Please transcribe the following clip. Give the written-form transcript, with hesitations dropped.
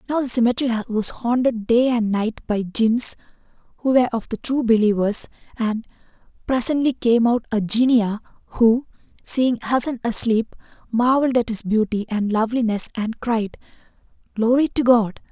Now the cemetery was haunted day and night by jinns who were of the true believers, and presently came out a jinniyah who, seeing Hassan asleep, marveled at his beauty and loveliness and cried, "Glory to God!